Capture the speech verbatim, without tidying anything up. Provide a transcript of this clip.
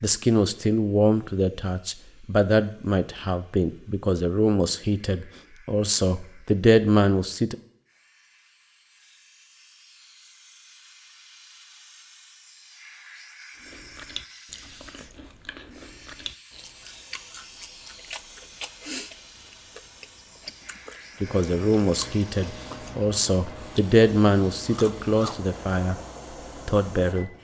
The skin was still warm to the touch, but that might have been because the room was heated. Also, the dead man was sitting. Because the room was heated. Also, the dead man was seated close to the fire, thought Beryl.